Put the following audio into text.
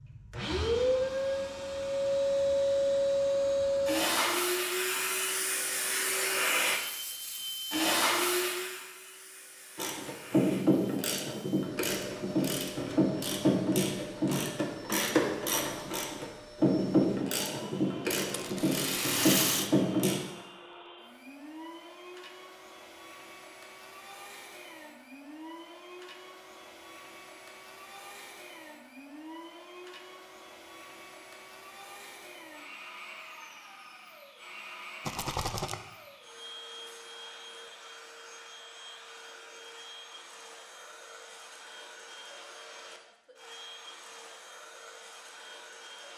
(no speech)